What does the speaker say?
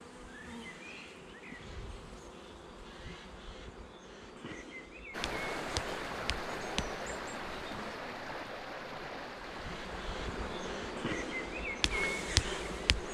(no speech)